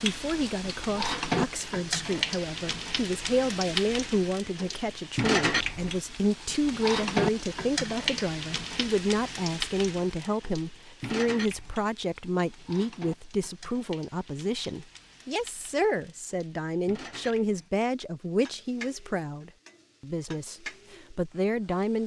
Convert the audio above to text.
Before he got across Oxford Street, however, he was hailed by a man who wanted to catch a train and was in too great a hurry to think about the driver. He would not ask anyone to help him, fearing his project might meet with disapproval and opposition. "Yes, sir," said Diamond, showing his badge of which he was proud. Business. But there Diamond